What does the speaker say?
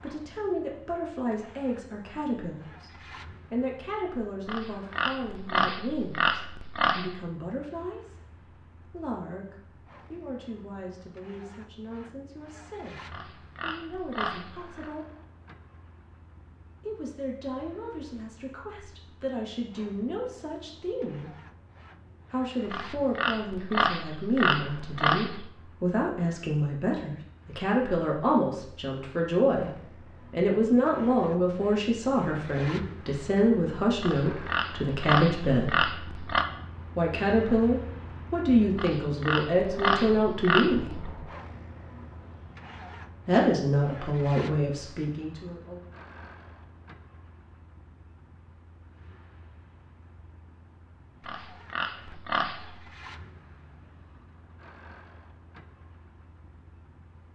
but to tell me that butterflies' eggs are caterpillars, and that caterpillars leave off crawling like wings and become butterflies? Lark, you are too wise to believe such nonsense yourself, and you know it is impossible. It was their dying mother's last request that I should do no such thing. How should a poor crawling creature like me know what to do? Without asking my betters, the caterpillar almost jumped for joy, and it was not long before she saw her friend descend with hushed note to the cabbage bed. Why, Caterpillar, what do you think those little eggs will turn out to be? That is not a polite way of speaking to a